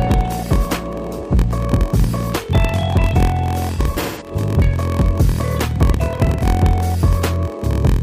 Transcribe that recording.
(no speech)